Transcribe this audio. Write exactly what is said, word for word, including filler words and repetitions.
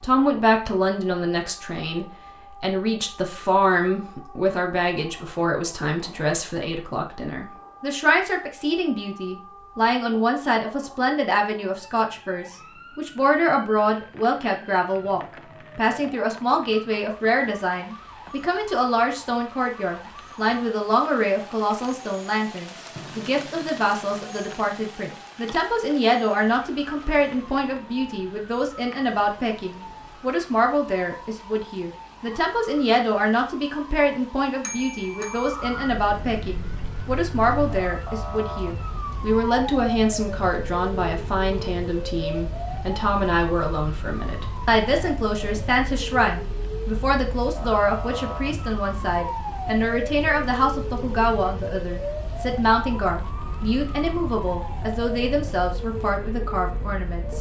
Tom went back to London on the next train and reached the farm with our baggage before it was time to dress for the eight o'clock dinner. The shrines are of exceeding beauty, lying on one side of a splendid avenue of Scotch firs, which border a broad, well-kept gravel walk. Passing through a small gateway of rare design, we come into a large stone courtyard, lined with a long array of colossal stone lanterns, the gift of the vassals of the departed prince. The temples in Yedo are not to be compared in point of beauty with those in and about Peking. What is marble there is wood here. The temples in Yedo are not to be compared in point of beauty with those in and about Peking. What is marble there is wood here. We were led to a handsome cart drawn by a fine tandem team, and Tom and I were alone for a minute. Inside this enclosure stands his shrine, before the closed door of which a priest on one side, and a retainer of the house of Tokugawa on the other, sit mounting guard, mute and immovable, as though they themselves were part of the carved ornaments.